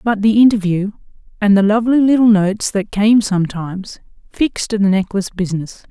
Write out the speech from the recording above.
But the interview, and the lovely little notes that came sometimes, fixed the necklace business.